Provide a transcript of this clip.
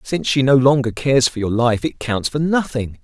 Since she no longer cares for your life, it counts for nothing.